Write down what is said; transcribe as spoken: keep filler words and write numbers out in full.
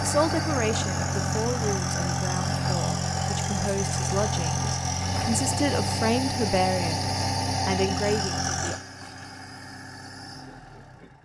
Sole decoration of the four rooms on the ground floor, which composed his lodgings, consisted of framed herbariums and engravings